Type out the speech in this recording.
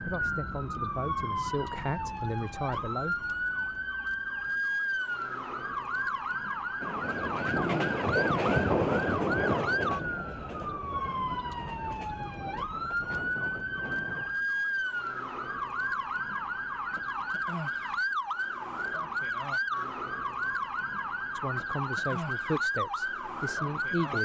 Could I step onto the boat in a silk hat and then retire below? One's conversational footsteps, listening eagerly